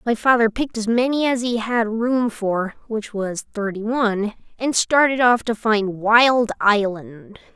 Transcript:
My father picked as many as he had room for, which was 31, and started off to find Wild Island.